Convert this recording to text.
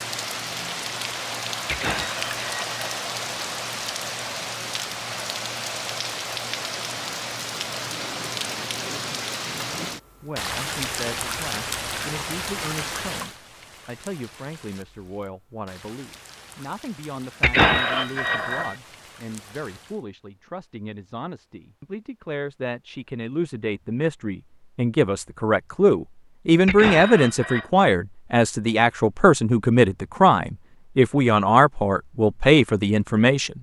Well, he says at last, in a deeply earnest tone, I tell you frankly, Mr. Royal, what I believe. Nothing beyond the fact that Lewis abroad, and very foolishly trusting in his honesty, simply declares that she can elucidate the mystery and give us the correct clue, even bring evidence if required as to the actual person who committed the crime, if we on our part will pay for the information.